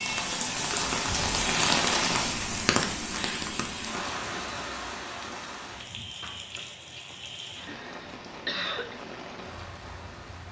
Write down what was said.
(no speech)